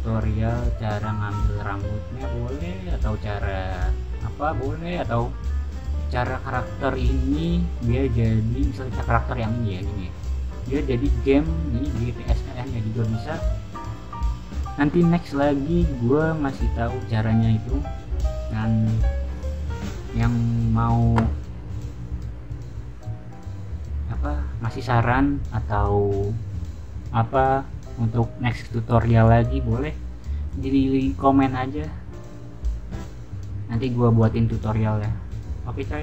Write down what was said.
tutorial cara ngambil rambutnya boleh, atau cara apa boleh, atau cara karakter ini dia jadi misalnya karakter yang ini ya, ini dia jadi game ini di PSN ya juga bisa. Nanti next lagi gue ngasih tahu caranya itu, dan yang mau apa ngasih saran atau apa untuk next tutorial lagi boleh di komen aja, nanti gue buatin tutorial ya. Oke coy.